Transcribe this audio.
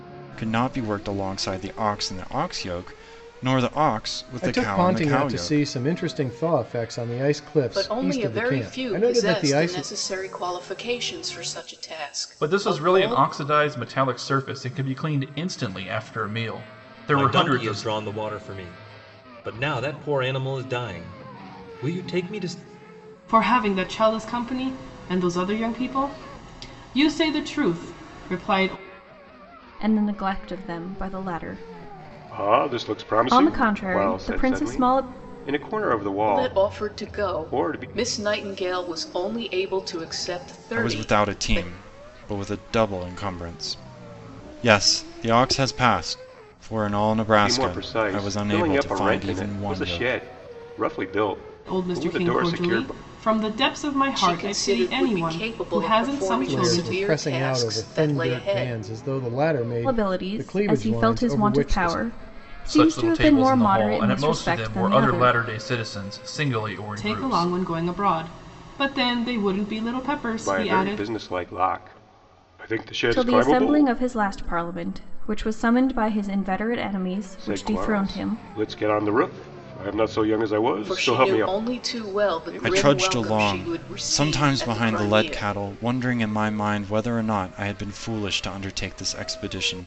could not be worked alongside the ox and the ox yoke, nor the ox with the cow and the cow yoke. I took Ponting out to see some interesting thaw effects on the ice cliffs east of the camp. But only a very few possessed the necessary qualifications for such a task. But this was really an oxidized metallic surface and could be cleaned instantly after a meal. There were hundreds of... drawn the water for me, but now that poor animal is dying. Will you take me to... For having that childless company and those other young people? You say the truth, replied... and the neglect of them by the latter. Ah, this looks promising. On the contrary, the Princess Small... in a corner of the wall... that offered to go. Or to be... Miss Nightingale was only able to accept 30... I was without a team, but with a double encumbrance. Yes, the ox has passed, for in all Nebraska, I was unable to find even one yoke. Shed, roughly built. Old Mr. King cordially, from the depths of my heart, I pity anyone who hasn't some children to pressing out over thin dirt hands as though the latter made abilities, as he felt his want of power, seems to have been more moderate in this respect than the other. Other latter-day citizens, singly or in groups. Take along when going abroad. But then they wouldn't be little peppers, he added. Business-like lock. I think the shed is climbable. Till the assembling of his last parliament, which was summoned by his inveterate enemies, which dethroned him. Let's get on the roof. I am not so young as I was, so help me up. Only too well the I trudged along, sometimes behind the led cattle, wondering in my mind whether or not I had been foolish to undertake this expedition.